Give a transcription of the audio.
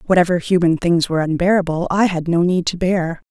Whatever human things were unbearable, I had no need to bear.